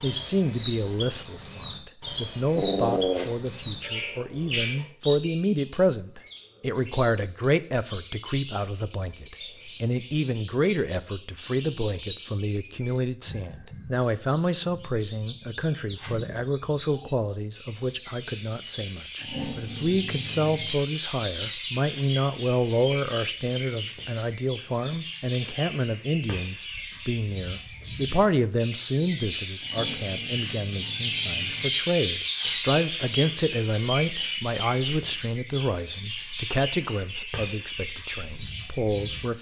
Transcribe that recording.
They seem to be a listless lot, with no thought for the future or even for the immediate present. It required a great effort to creep out of the blanket, and an even greater effort to free the blanket from the accumulated sand. Now I found myself praising a country for the agricultural qualities of which I could not say much. But if we could sell produce higher, might we not well lower our standard of an ideal farm? An encampment of Indians being near, a party of them soon visited our camp and began making signs for trade. Strive against it as I might, my eyes would strain at the horizon to catch a glimpse of the expected train. Poles were